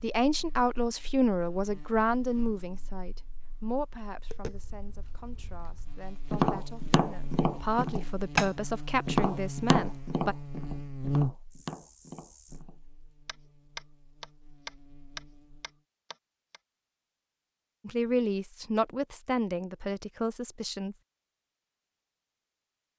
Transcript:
The ancient outlaw's funeral was a grand and moving sight, more perhaps from the sense of contrast than from that of honor, partly for the purpose of capturing this man, but released, notwithstanding the political suspicions